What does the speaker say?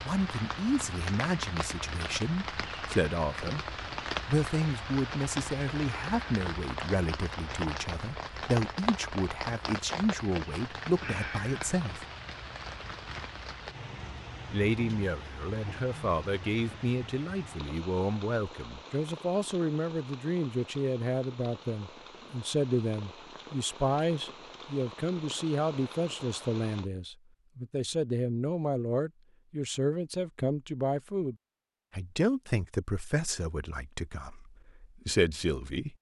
One can easily imagine a situation, said Arthur, where things would necessarily have no weight relatively to each other, though each would have its usual weight looked at by itself. Lady Muriel and her father gave me a delightfully warm welcome. Joseph also remembered the dreams which he had had about them, and said to them, "You spies, you have come to see how defenseless the land is." But they said to him, "No, my lord, your servants have come to buy food." "I don't think the professor would like to come," said Sylvie.